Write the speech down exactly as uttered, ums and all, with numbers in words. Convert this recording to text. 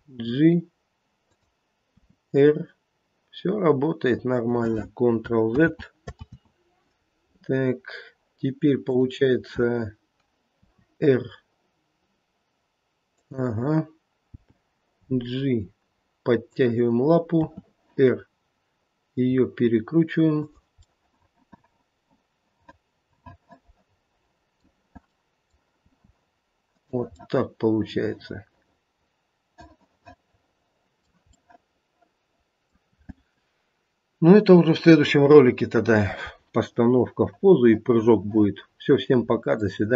G, R. Все работает нормально. контрол зет. Так, теперь получается R. Ага. G. Подтягиваем лапу. R. Ее перекручиваем. Вот так получается. Ну это уже в следующем ролике тогда постановка в позу и прыжок будет. Все, всем пока, до свидания.